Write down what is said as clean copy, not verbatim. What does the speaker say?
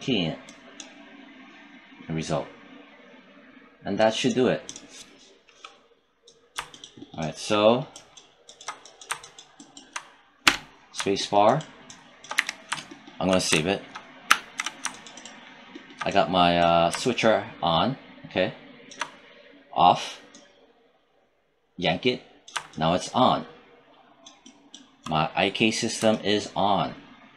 key the result, and that should do it. Alright, so spacebar. I'm gonna save it. I got my switcher on. Okay, off. Yank it. Now it's on. My IK system is on.